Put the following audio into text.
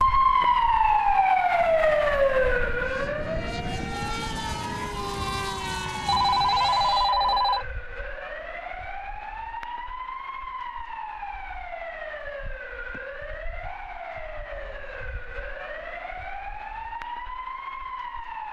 (no speech)